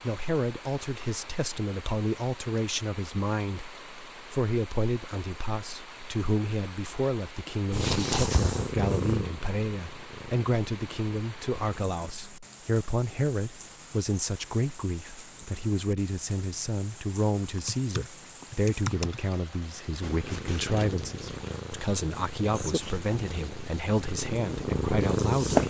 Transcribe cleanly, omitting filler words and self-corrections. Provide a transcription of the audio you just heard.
Now Herod altered his testament upon the alteration of his mind, for he appointed Antipas, to whom he had before left the kingdom, to be tetrarch of Galilee and Perea, and granted the kingdom to Archelaus. Hereupon Herod was in such great grief that he was ready to send his son to Rome to Caesar, there to give an account of these his wicked contrivances. His cousin Archiabus prevented him, and held his hand, and cried out loudly,